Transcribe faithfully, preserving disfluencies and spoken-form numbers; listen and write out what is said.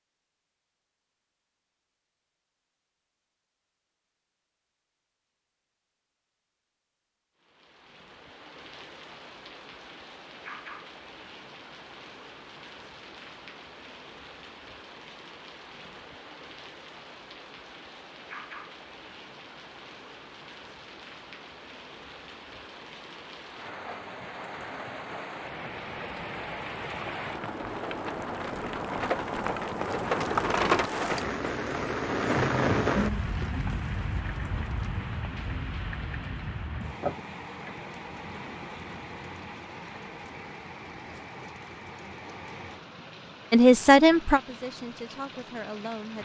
And his sudden proposition to talk with her alone had